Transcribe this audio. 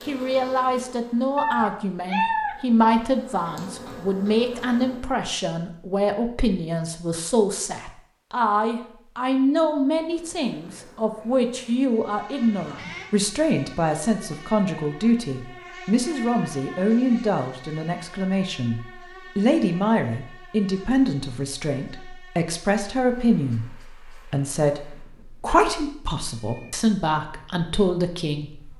He realized that no argument he might advance would make an impression where opinions were so set. I know many things of which you are ignorant. Restrained by a sense of conjugal duty, Mrs. Romsey only indulged in an exclamation. Lady Myra, independent of restraint, expressed her opinion and said, "Quite impossible." Hastened back and told the king,